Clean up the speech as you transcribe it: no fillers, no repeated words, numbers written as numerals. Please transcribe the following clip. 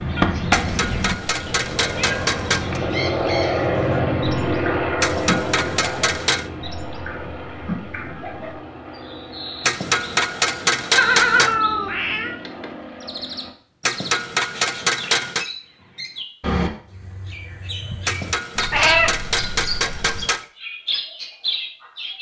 (no speech)